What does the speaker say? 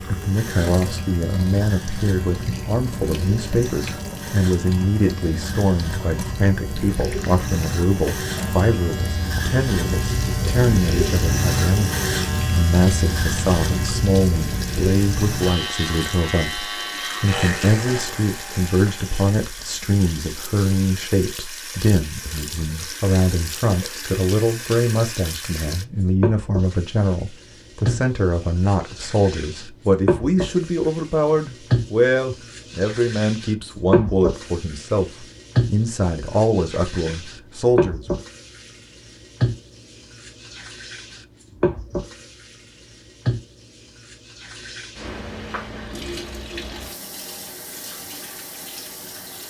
Mikhailovsky, a man appeared with an armful of newspapers and was immediately stormed by frantic people offering a ruble, 5 rubles, 10 rubles, tearing at each other by randomly. A massive facade of Smolny blazed with lights as we drove up, and from every street converged upon it streams of hurrying shapes, dim and green. Around in front stood a little gray-mustached man in the uniform of a general, the center of a knot of soldiers. What if we should be overpowered? Well, every man keeps 1 bullet for himself. Inside, all was uproar. Soldiers